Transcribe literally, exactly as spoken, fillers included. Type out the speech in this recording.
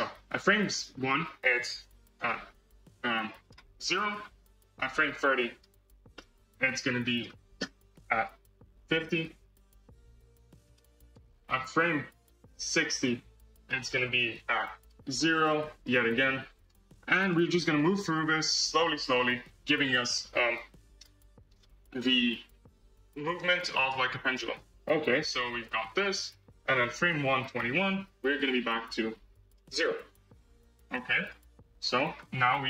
I framed one at uh, um, zero. I frame thirty. It's going to be at fifty. I frame sixty. It's going to be at zero yet again. And we're just going to move through this slowly, slowly, giving us um, the movement of like a pendulum. Okay, so we've got this. And at frame one twenty-one, we're going to be back to zero. Okay, so now we